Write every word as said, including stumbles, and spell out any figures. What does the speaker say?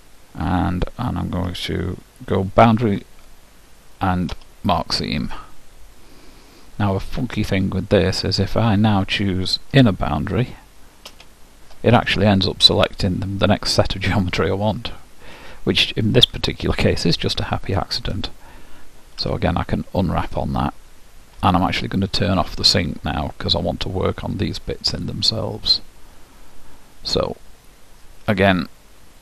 and and I'm going to go boundary and mark seam. Now a funky thing with this is if I now choose inner boundary, it actually ends up selecting the, the next set of geometry I want, which in this particular case is just a happy accident. So again, I can unwrap on that, and I'm actually going to turn off the sync now because I want to work on these bits in themselves. So again,